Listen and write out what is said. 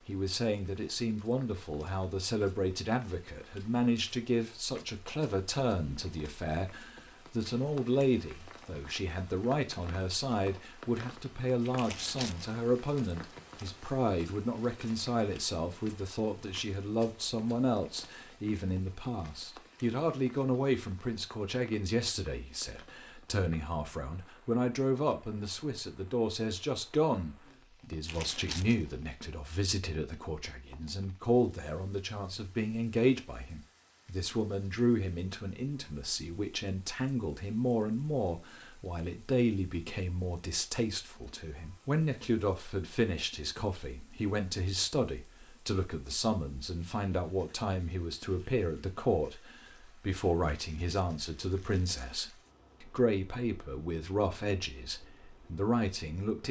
He was saying that it seemed wonderful how the celebrated advocate had managed to give such a clever turn to the affair that an old lady, though she had the right on her side, would have to pay a large sum to her opponent. His pride would not reconcile itself with the thought that she had loved someone else, even in the past. "He had hardly gone away from Prince Korchagin's yesterday," he said, turning half round, "when I drove up and the Swiss at the door says, 'Just gone.'" The Izvoshtchik knew that Nekhludoff visited at the Korchagins and called there on the chance of being engaged by him. This woman drew him into an intimacy which entangled him more and more, while it daily became more distasteful to him. When Nekhludoff had finished his coffee, he went to his study to look at the summons and find out what time he was to appear at the court, before writing his answer to the princess. Grey paper with rough edges. The writing looked